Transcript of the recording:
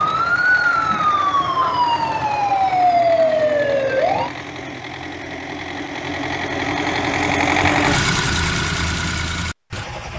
(no speech)